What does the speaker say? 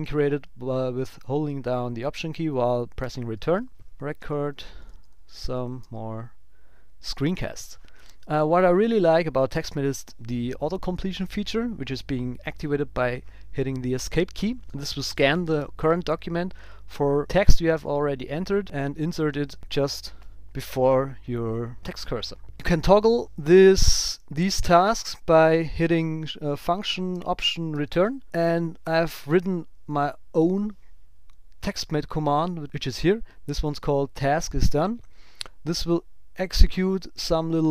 created with holding down the Option key while pressing return. Record some more screencasts. What I really like about TextMate is the auto completion feature, which is being activated by hitting the escape key. This will scan the current document for text you have already entered and insert it just before your text cursor. You can toggle these tasks by hitting function option return, and I've written my own TextMate command, which is here. This one's called task is done. This will execute some little